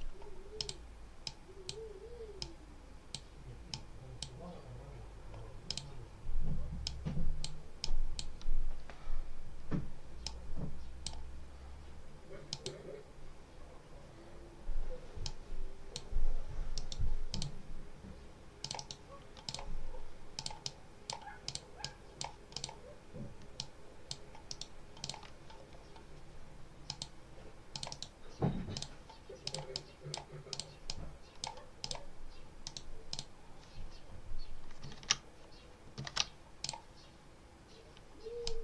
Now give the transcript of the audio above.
(no speech)